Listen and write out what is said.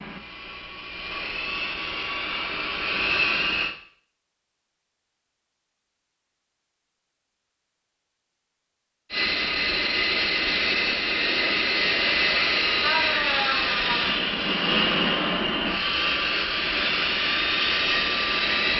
(no speech)